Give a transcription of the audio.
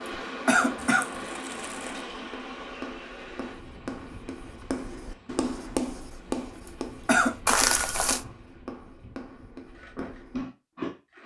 (no speech)